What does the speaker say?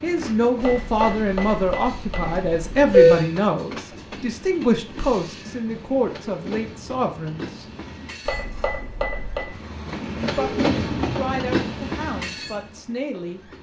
His noble father and mother occupied, as everybody knows, distinguished posts in the courts of late sovereigns. But he cried out the hound, but Snaily